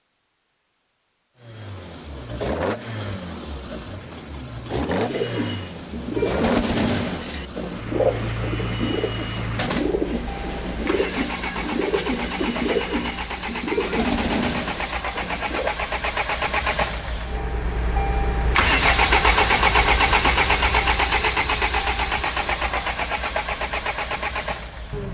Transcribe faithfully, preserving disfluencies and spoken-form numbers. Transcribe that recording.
(no speech)